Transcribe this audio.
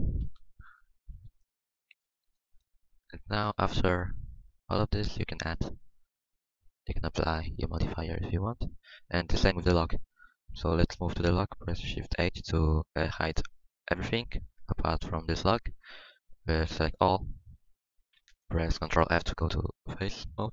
And now after all of this, you can apply your modifier if you want, and the same with the lock. So let's move to the lock. Press Shift H to hide everything apart from this lock. Select all. Press Ctrl F to go to face mode.